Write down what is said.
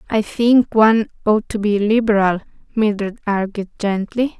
I think one ought to be liberal, Mildred argued gently.